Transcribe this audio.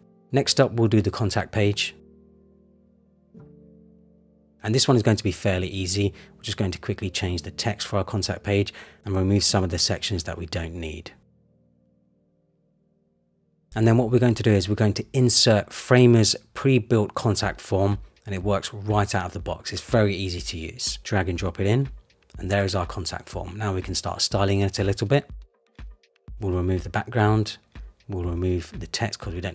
Next up, we'll do the contact page. And this one is going to be fairly easy. We're just going to quickly change the text for our contact page and remove some of the sections that we don't need. And then what we're going to do is we're going to insert Framer's pre-built contact form, and it works right out of the box. It's very easy to use. Drag and drop it in, and there is our contact form. Now we can start styling it a little bit. We'll remove the background. We'll remove the text because we don't